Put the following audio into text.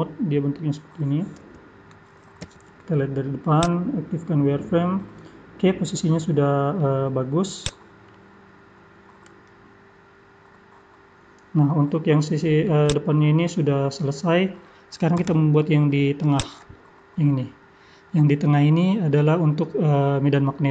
dia bentuknya seperti ini. Kita lihat dari depan, aktifkan wireframe. Oke, posisinya sudah bagus. Nah, untuk yang sisi depannya ini sudah selesai. Sekarang kita membuat yang di tengah, yang ini. Yang di tengah ini adalah untuk medan magnet.